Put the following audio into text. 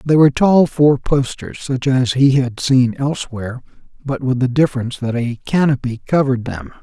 They were tall four-posters, such as he had seen elsewhere, but with the difference that a canopy covered them.